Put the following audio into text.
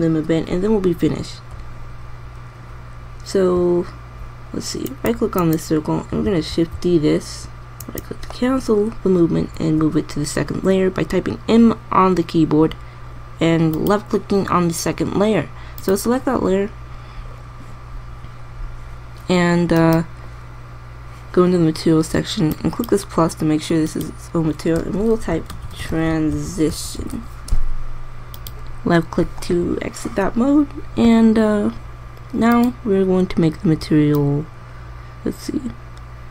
them a bit, and then we'll be finished. So let's see, right click on this circle, and we're going to Shift D this, right click to cancel the movement and move it to the second layer by typing M on the keyboard and left clicking on the second layer. So select that layer and go into the material section and click this plus to make sure this is its own material, and we'll type transition. Left click to exit that mode, and now we're going to make the material, let's see,